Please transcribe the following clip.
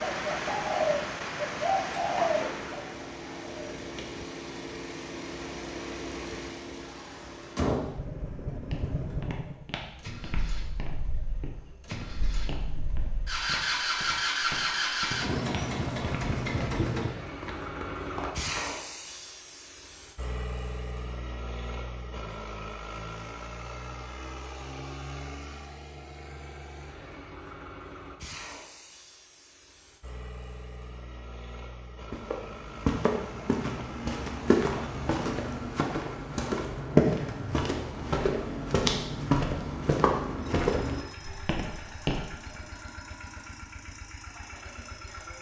(no speech)